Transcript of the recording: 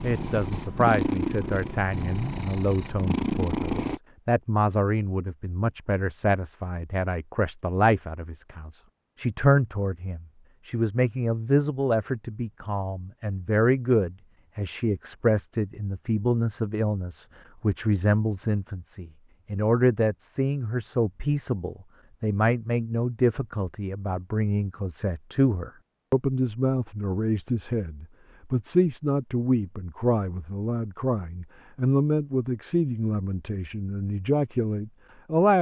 "It doesn't surprise me," said D'Artagnan, in a low tone to Porthos. "That Mazarin would have been much better satisfied had I crushed the life out of his counsel." She turned toward him. She was making a visible effort to be calm and very good, as she expressed it, in the feebleness of illness which resembles infancy, in order that, seeing her so peaceable, they might make no difficulty about bringing Cosette to her. He opened his mouth nor raised his head, but ceased not to weep and cry with a loud crying, and lament with exceeding lamentation, and ejaculate, "Alas!